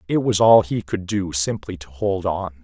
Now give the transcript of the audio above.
It was all he could do simply to hold on.